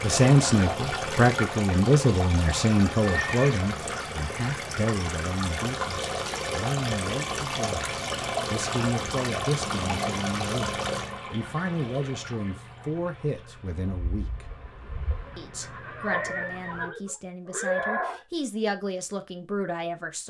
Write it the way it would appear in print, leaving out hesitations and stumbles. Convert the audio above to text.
The Sand Sniper, practically invisible in their sand-colored clothing, are half buried along the beaches, lying right before, risking the play of this game along the road, and finally registering 4 hits within a week. Grunted a man monkey standing beside her. He's the ugliest looking brute I ever saw.